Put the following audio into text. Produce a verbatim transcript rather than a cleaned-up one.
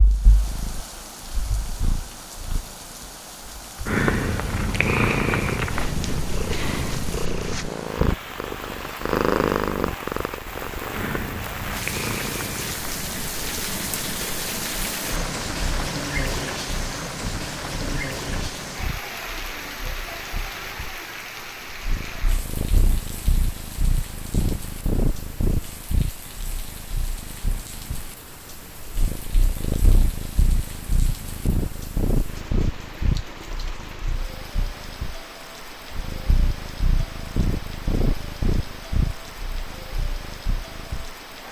(no speech)